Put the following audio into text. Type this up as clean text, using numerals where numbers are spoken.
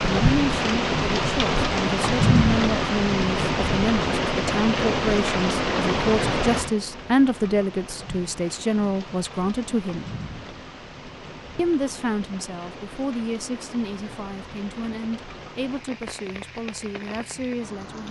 Nomination of the trust and a certain number of nominees of the members of the town corporations, of the Court of Justice and of the delegates to the States General was granted to him. William thus found himself, before the year 1685 came to an end, able to pursue his policy without serious let or